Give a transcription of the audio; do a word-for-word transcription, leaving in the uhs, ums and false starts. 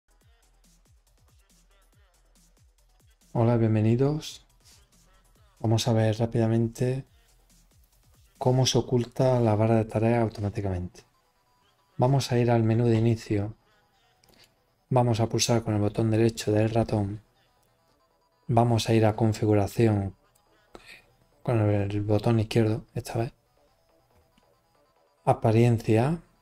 Hola, bienvenidos. Vamos a ver rápidamente cómo se oculta la barra de tareas automáticamente. Vamos a ir al menú de inicio. Vamos a pulsar con el botón derecho del ratón. Vamos a ir a configuración con el botón izquierdo esta vez. Apariencia.